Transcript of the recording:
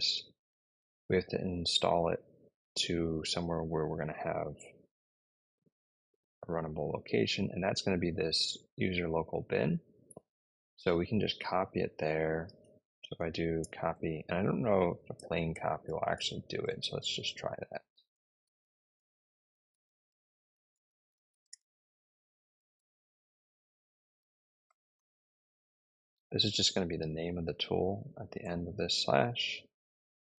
steps. We have to install it to somewhere where we're going to have a runnable location, and that's going to be this user local bin. So we can just copy it there. So if I do copy, and I don't know if a plain copy will actually do it, so let's just try that. This is just going to be the name of the tool at the end of this slash.